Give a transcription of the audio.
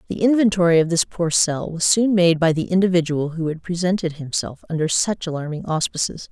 The inventory of this poor cell was soon made by the individual who had presented himself under such alarming auspices.